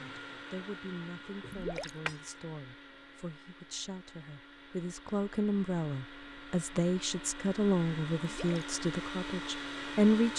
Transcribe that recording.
There would be nothing formidable in the storm, for he would shelter her with his cloak and umbrella, as they should scud along over the fields to the cottage, and reach